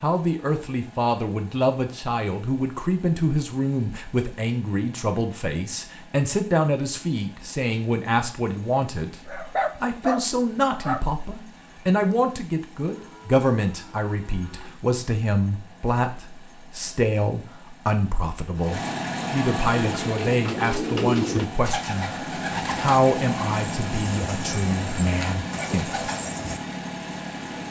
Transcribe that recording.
How the earthly father would love a child who would creep into his room with angry, troubled face, and sit down at his feet, saying, when asked what he wanted, "I feel so naughty, Papa, and I want to get good." Government, I repeat, was to him flat, stale, unprofitable. Neither pilots nor they asked the one true question: how am I to be a true man?